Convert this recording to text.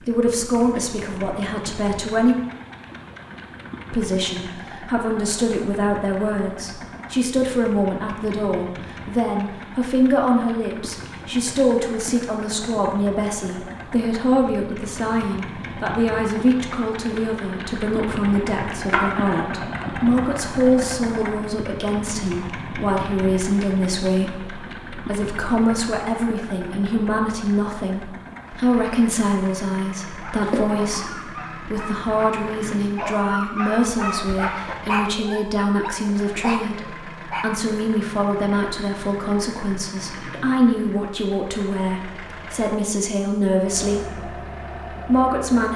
They would have scorned to speak of what they had to bear to any position, have understood it without their words. She stood for a moment at the door. Then, her finger on her lips, she stole to a seat on the squab near Bessie. They had hurried with the sighing that the eyes of each called to the other to bring up from the depths of her heart. Margaret's whole soul rose up against him while he reasoned in this way, as if commerce were everything and humanity nothing. How reconcile those eyes, that voice, with the hard, reasoning, dry, merciless way in which he laid down axioms of trade, and serenely followed them out to their full consequences. "I knew what you ought to wear," said Mrs. Hale nervously. Margaret's man